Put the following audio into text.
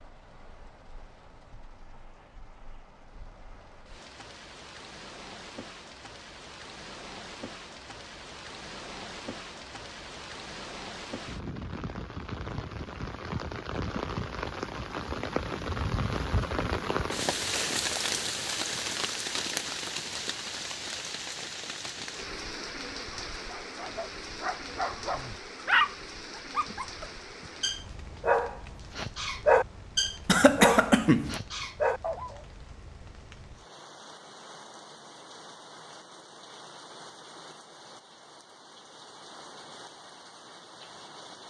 (no speech)